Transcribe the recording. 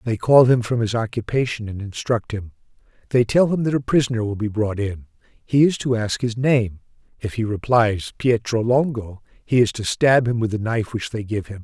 They call him from his occupation and instruct him. They tell him that a prisoner will be brought in. He is to ask his name. If he replies, Pietro Longo, he is to stab him with the knife which they give him.